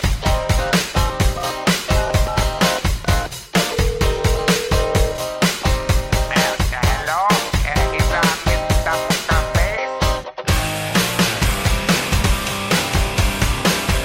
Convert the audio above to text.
(no speech)